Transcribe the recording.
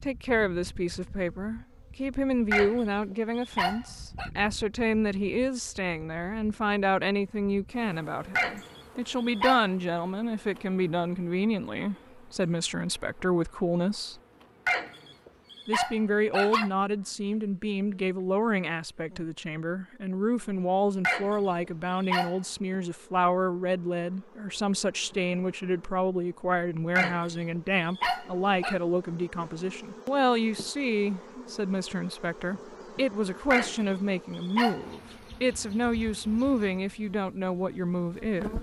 Take care of this piece of paper. Keep him in view without giving offense. Ascertain that he is staying there, and find out anything you can about him. It shall be done, gentlemen, if it can be done conveniently, said Mr. Inspector with coolness. This being very old, nodded, seamed, and beamed gave a lowering aspect to the chamber, and roof and walls and floor alike abounding in old smears of flour, red lead, or some such stain which it had probably acquired in warehousing, and damp, alike had a look of decomposition. Well, you see, said Mr. Inspector, it was a question of making a move. It's of no use moving if you don't know what your move is.